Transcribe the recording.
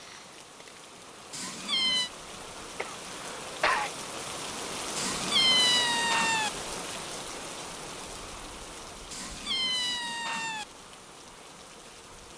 (no speech)